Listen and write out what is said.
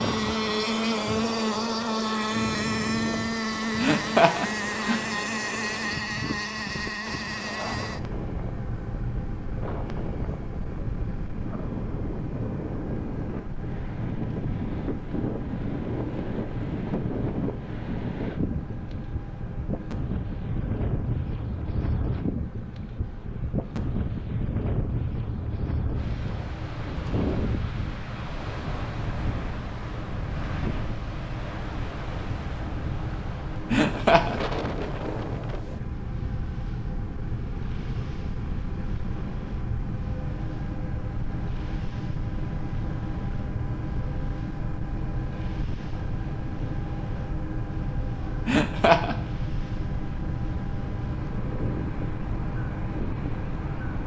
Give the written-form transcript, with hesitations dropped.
(no speech)